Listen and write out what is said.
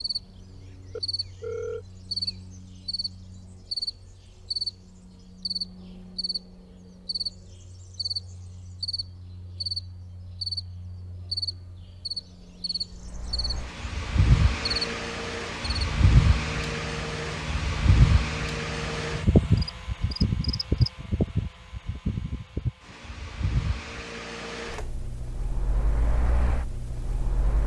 (no speech)